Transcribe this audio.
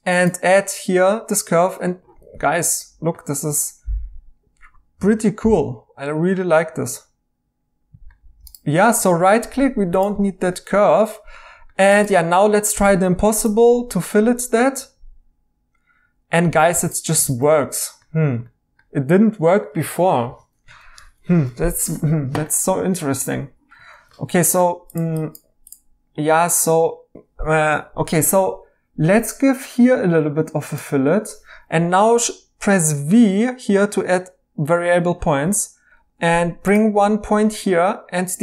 and add here this curve. And guys, look, this is pretty cool. I really like this. Yeah, so right click, we don't need that curve. And yeah, now let's try the impossible to fillet that. And guys, it just works. It didn't work before. That's so interesting. Okay, so, yeah, so, okay, so let's give here a little bit of a fillet. And now press V here to add variable points. And bring one point here and